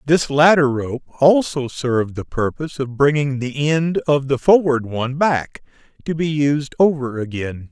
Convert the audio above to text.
This latter rope also served the purpose of bringing the end of the forward one back to be used over again.